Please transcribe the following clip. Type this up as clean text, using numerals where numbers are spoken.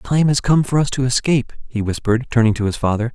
"Time has come for us to escape," he whispered, turning to his father.